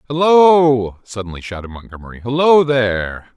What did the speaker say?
"Hello!" suddenly shouted Montgomery. "Hello there!"